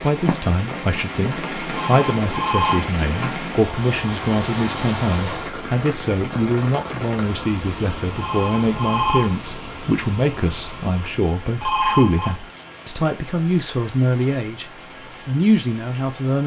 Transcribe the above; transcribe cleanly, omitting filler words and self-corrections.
By this time, I should think, either my successor is named, or permission is granted me to come home, and if so, you will not long receive his letter before I make my appearance, which will make us, I am sure, both truly happy. This type become useful at an early age, and usually know how to learn